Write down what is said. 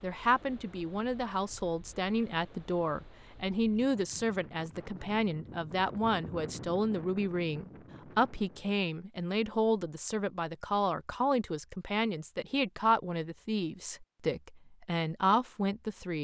There happened to be one of the household standing at the door, and he knew the servant as the companion of that one who had stolen the ruby ring. Up he came, and laid hold of the servant by the collar, calling to his companions that he had caught one of the thieves, and off went the three.